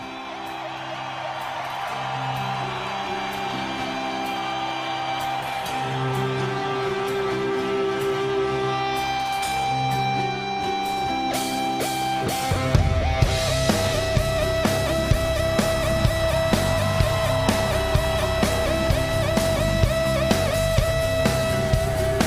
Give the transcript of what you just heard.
(no speech)